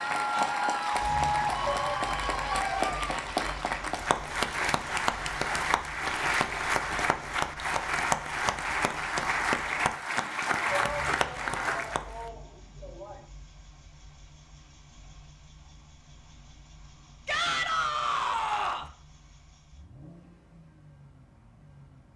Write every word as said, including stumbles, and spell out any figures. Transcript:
(no speech)